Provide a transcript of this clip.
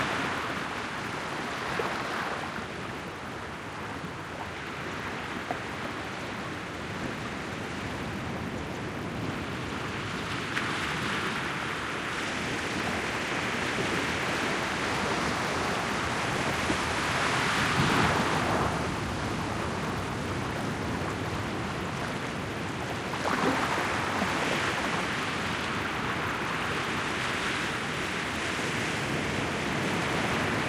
(no speech)